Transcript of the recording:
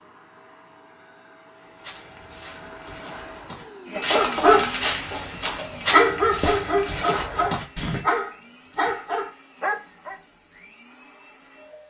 (no speech)